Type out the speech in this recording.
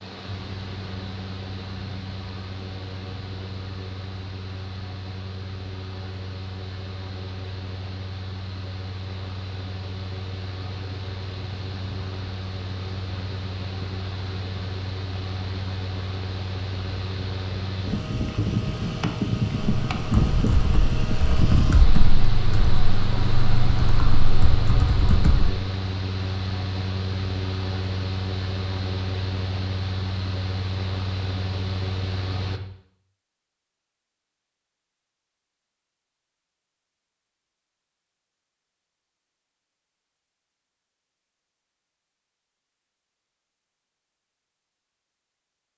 (no speech)